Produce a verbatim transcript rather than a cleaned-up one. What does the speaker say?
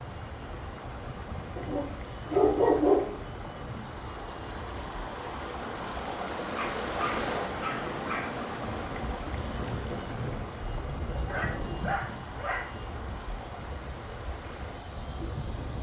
(no speech)